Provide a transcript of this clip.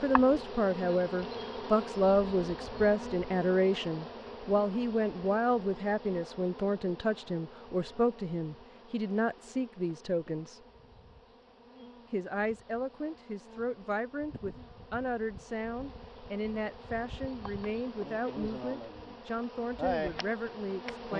For the most part, however, Buck's love was expressed in adoration. While he went wild with happiness when Thornton touched him or spoke to him, he did not seek these tokens. His eyes eloquent, his throat vibrant with unuttered sound, and in that fashion remained without movement, John Thornton would reverently exclaim,